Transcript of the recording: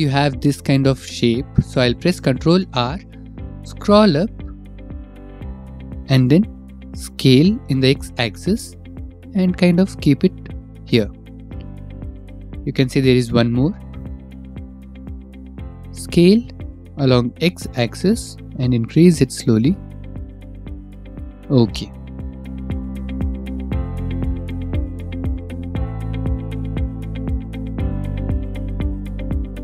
you have this kind of shape. So I'll press Ctrl R, scroll up and then scale in the x-axis and kind of keep it here. You can see there is one more. Scale along x-axis and increase it slowly. Okay.